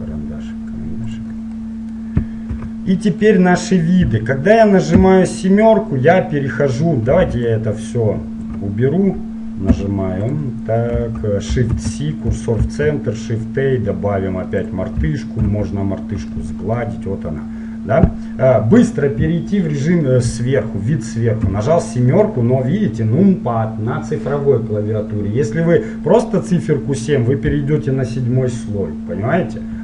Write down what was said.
И теперь наши виды. Когда я нажимаю семерку, я перехожу. Давайте я это все уберу. Нажимаю. Так, Shift-C, курсор в центр, Shift-A. Добавим опять мартышку. Можно мартышку сгладить. Вот она. Да? Быстро перейти в режим сверху, вид сверху. Нажал семерку, но видите, нумпад на цифровой клавиатуре. Если вы просто циферку 7, вы перейдете на 7-й слой. Понимаете?